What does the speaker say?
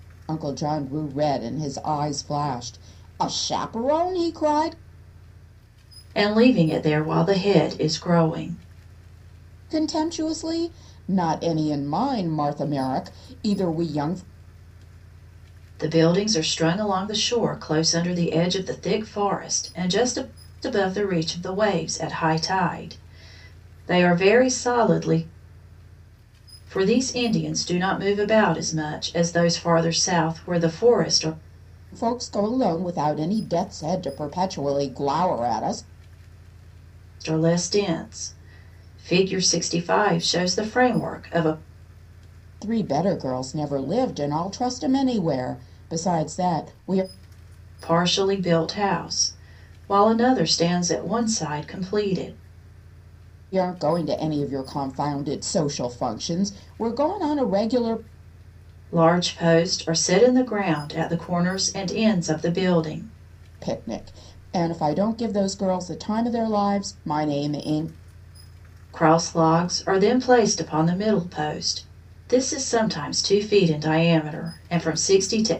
Uncle John grew red and his eyes flashed. "A chaperone?" he cried. "And leaving it there while the head is growing." Contemptuously, "Not any in mine, Martha Merrick. Either we young..." The buildings are strung along the shore close under the edge of the thick forest and just above the reach of the waves at high tide. They are very solidly, for these Indians do not move about as much as those farther south where the forests are. Folks go alone without any death's head to perpetually glower at us. Are less dense. Figure 65 shows the framework of a... 3 better girls never lived, and I'll trust 'em anywhere. Besides that, we are... partially built house, while another stands at one side completed. We aren't going to any of your confounded social functions. We're going on a regular... Large posts are set in the ground at the corners and ends of the building. Picnic. And if I don't give those girls the time of their lives, my name ain't... Cross logs are then placed upon the middle post. This is sometimes 2 feet in diameter and from 60 to